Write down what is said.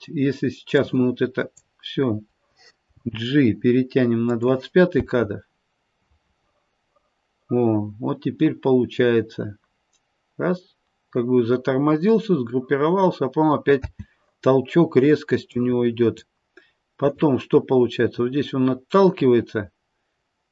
если сейчас мы вот это все G перетянем на 25 кадр, вот теперь получается. Раз, как бы затормозился, сгруппировался, а потом опять толчок, резкость у него идет. Потом что получается? Вот здесь он отталкивается,